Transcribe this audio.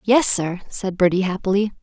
"Yes, sir," said Bertie happily.